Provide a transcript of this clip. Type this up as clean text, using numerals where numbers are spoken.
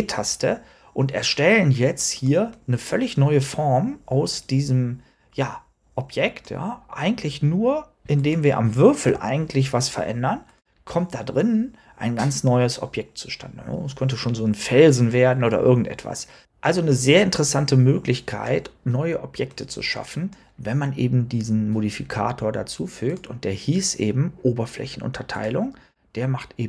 Taste und erstellen jetzt hier eine völlig neue Form aus diesem Objekt. Ja, eigentlich nur, indem wir am Würfel eigentlich was verändern, kommt da drin ein ganz neues Objekt zustande. Es könnte schon so ein Felsen werden oder irgendetwas. Also eine sehr interessante Möglichkeit, neue Objekte zu schaffen, wenn man eben diesen Modifikator dazu fügt. Und der hieß eben Oberflächenunterteilung. Der macht eben